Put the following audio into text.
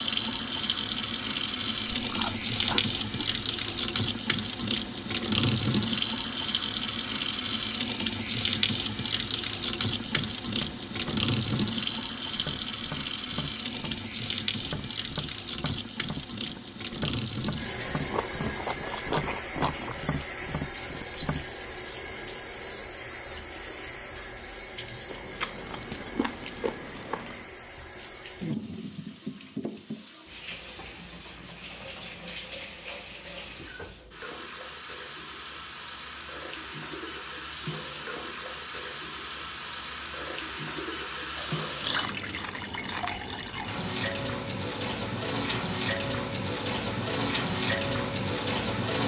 (no speech)